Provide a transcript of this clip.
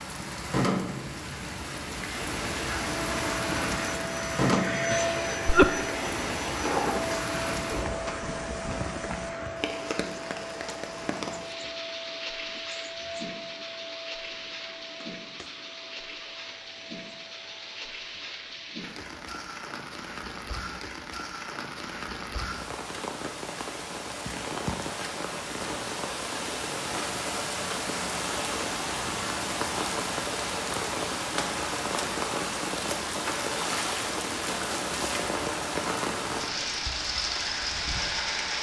(no speech)